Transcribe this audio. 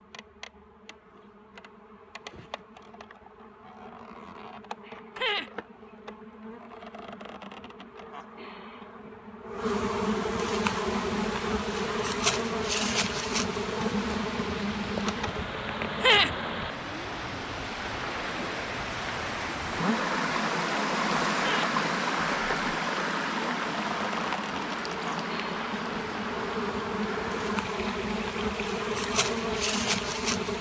(no speech)